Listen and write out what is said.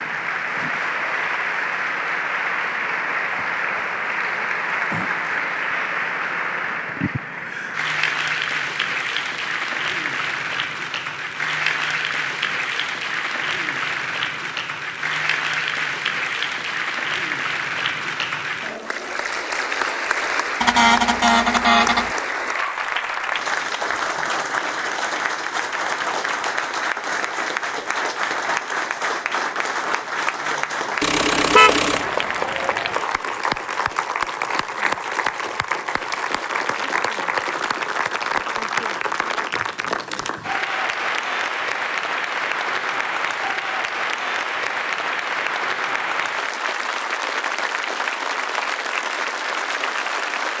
(no speech)